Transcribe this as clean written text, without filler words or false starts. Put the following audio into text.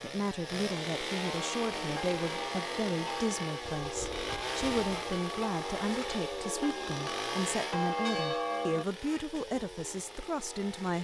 It mattered little that he had assured her they were a very dismal place. She would have been glad to undertake to sweep them and set them in order. The idea of a beautiful edifice is thrust into my